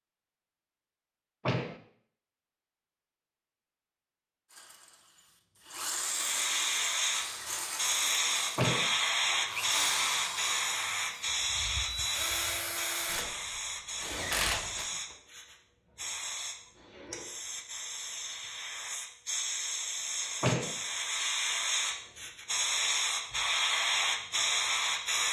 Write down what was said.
(no speech)